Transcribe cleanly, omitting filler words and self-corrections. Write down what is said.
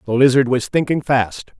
The lizard was thinking fast.